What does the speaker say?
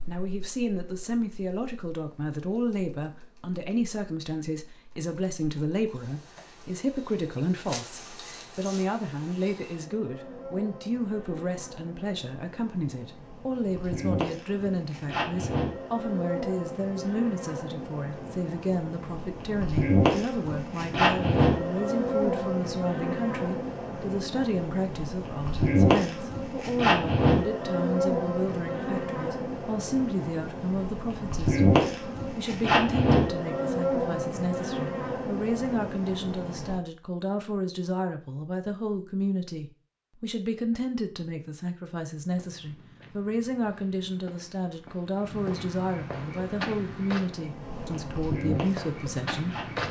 Now we have seen that the semi-theological dogma that all labour, under any circumstances, is a blessing to the labourer, is hypocritical and false. But on the other hand, labour is good when due hope of rest and pleasure accompanies it. All labour is not yet driven into factories. Often where it is, there is no necessity for it, save again the profit tyranny. The other work might vary from raising food from the surrounding country to the study and practice of art and science. For all our crowded towns and bewildering factories are simply the outcome of the profit system. We should be contented to make the sacrifices necessary, for raising our condition to the standard called out for as desirable by the whole community. We should be contented to make the sacrifices necessary, for raising our condition to the standard called out for as desirable by the whole community. Toward the abuse of possession,